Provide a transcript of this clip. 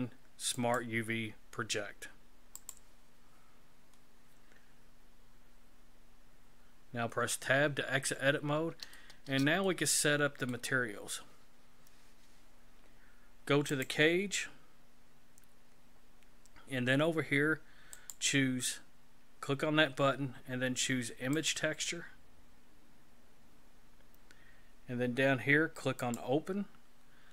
Smart UV Project. Now press Tab to exit edit mode, and now we can set up the materials. Go to the cage, and then over here click on that button and then choose image texture, and then down here click on open,